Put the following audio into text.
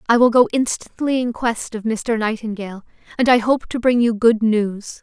I will go instantly in quest of Mr. Nightingale, and I hope to bring you good news.